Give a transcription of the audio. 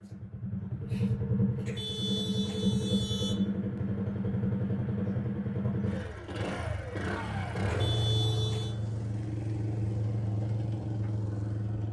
(no speech)